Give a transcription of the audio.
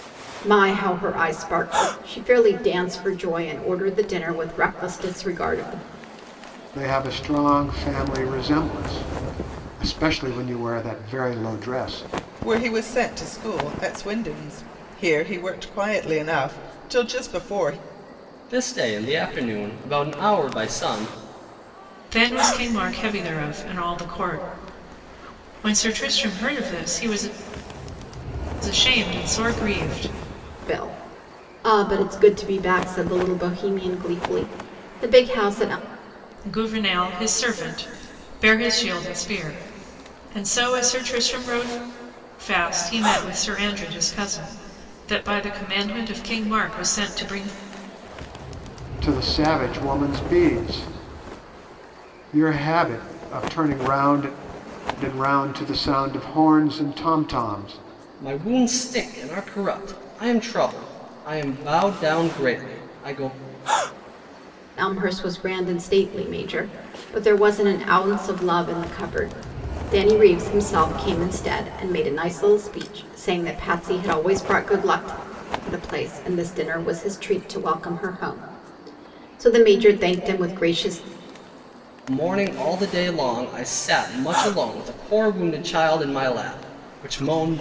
My, how her eyes sparkled. She fairly danced for joy and ordered the dinner with reckless disregard of them. They have a strong family resemblance, especially when you wear that very low dress. Where he was sent to school at Swindon's. Here he worked quietly enough till just before. This day in the afternoon, about an hour by sun, then was King Mark heavy thereof, and all the court. When Sir Tristram heard of this, he was ashamed and sore grieved. Bill. But it's good to be back, said the little Bohemian gleefully. The big house at Gouvernail, his servant, bare his shield and spear. And so as Sir Tristram rode fast, he met with Sir Andred his cousin, that by the commandment of King Mark was sent to bring to the savage woman's beads. Your habit of turning round and round to the sound of horns and tom-toms. My wounds stick and are corrupt. I am troubled. I am bowed down greatly. I go. Elmhurst was grand and stately, Major, but there wasn't an ounce of love in the cupboard. Danny Reeves himself came instead and made a nice little speech, saying that Patsy had always brought good luck to the place, and this dinner was his treat to welcome her home. So the Major thanked him with gracious morning. All the day long I sat much alone with a poor wounded child in my lap, which moaned